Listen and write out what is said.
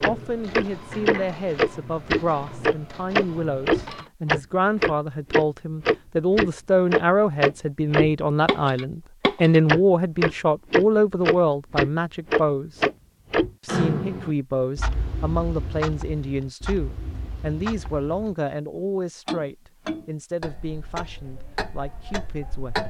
Often he had seen their heads above the grass and tiny willows, and his grandfather had told him that all the stone arrowheads had been made on that island, and in war had been shot all over the world by magic bows. Seen hickory bows among the Plains Indians too, and these were longer and always straight, instead of being fashioned like Cupid's weapon.